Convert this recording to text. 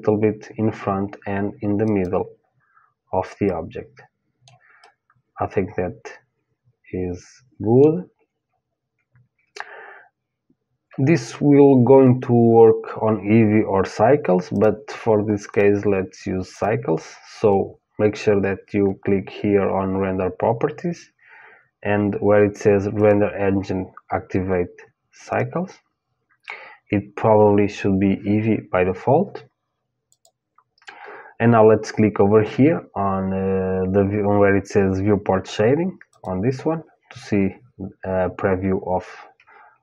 little bit in front and in the middle of the object. I think that is good. This will going to work on Eevee or Cycles, but for this case let's use Cycles. So make sure that you click here on Render Properties, and where it says Render Engine, activate Cycles. It probably should be Eevee by default. And now let's click over here on the view where it says Viewport Shading, on this one, to see a preview of